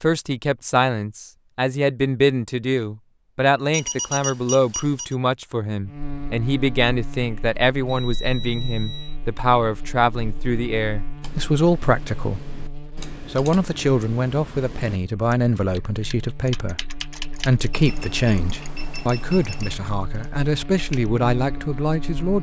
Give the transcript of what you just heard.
First he kept silence, as he had been bidden to do, but at length the clamor below proved too much for him, and he began to think that everyone was envying him the power of traveling through the air. This was all practical. So one of the children went off with a penny to buy an envelope and a sheet of paper, and to keep the change. I could, Mr. Harker, and especially would I like to oblige his lordship.